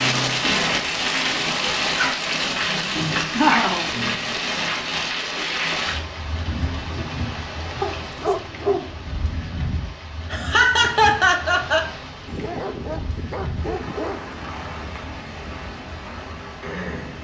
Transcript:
(no speech)